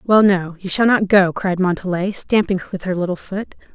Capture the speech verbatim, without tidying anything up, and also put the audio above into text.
"Well, no, you shall not go," cried Montalais, stamping with her little foot.